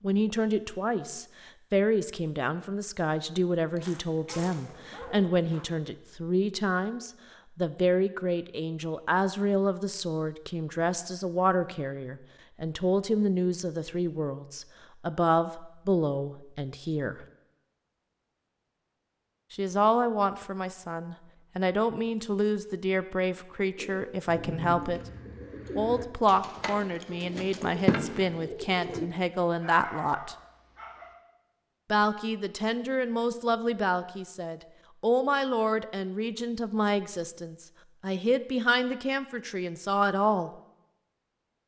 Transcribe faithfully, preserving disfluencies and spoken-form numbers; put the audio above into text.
When he turned it twice, fairies came down from the sky to do whatever he told them. And when he turned it three times, the very great angel Azrael of the sword came dressed as a water carrier and told him the news of the three worlds, above, below, and here. She is all I want for my son, and I don't mean to lose the dear brave creature if I can help it. Old Plock cornered me and made my head spin with Kent and Hegel and that lot. Balky, the tender and most lovely Balky, said, O my lord and regent of my existence, I hid behind the camphor tree and saw it all.